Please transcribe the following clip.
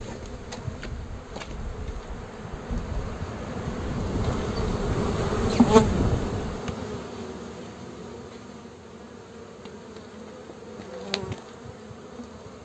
(no speech)